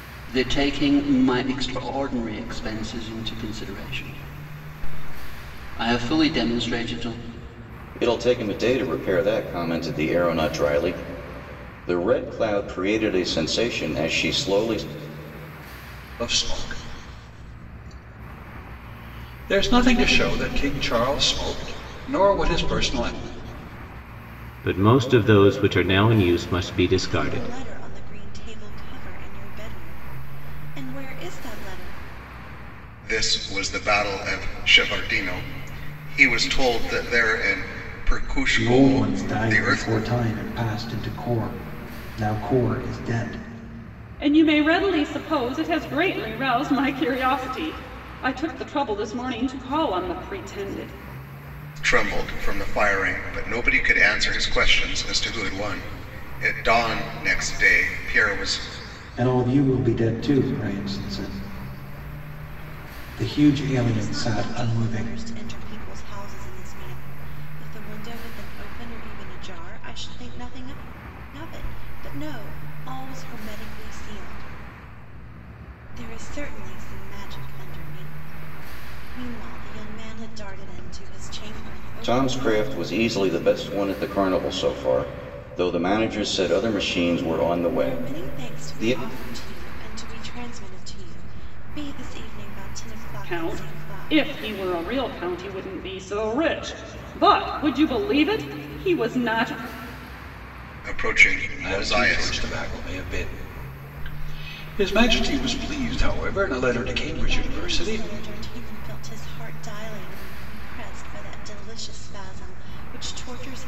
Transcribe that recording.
They're taking my extraordinary expenses into consideration. I have fully demonstrated to them. It'll take him a day to repair that, commented the aeronaut dryly. The red cloud created a sensation as she slowly... of smoke. There's nothing to show that King Charles smoked, nor would his personal... But most of those which are now in use must be discarded. Letter on the green table cover in your bedroom. And where is that letter? This was the Battle of Shevardino. He was told that there in Perkushko, the old ones died before time and passed into Kor. Now Kor is dead. And you may readily suppose it has greatly roused my curiosity. I took the trouble this morning to call on the Pretended. Trembled from the firing, but nobody could answer his questions as to who had won. At dawn next day, Pierre was... And all of you will be dead too, Ryanson said. The huge alien sat unmoving. I should think nothing of it, but no, all was hermetically sealed. There is certainly some magic underneath. Meanwhile, the young man had darted into his chamber. Tom's craft was easily the best one at the carnival so far, though the managers said other machines were on the way. Many thanks to be offered to you and to be transmitted to you. Be this evening about 10 o'clock. Count, if he were a real count, he wouldn't be so rich. But, would you believe it? He was not... Approaching Mosias. Tobacco may have been. His Majesty was pleased, however, in a letter to Cambridge University. Felt his heart dilated and compressed by that delicious spasm which tortures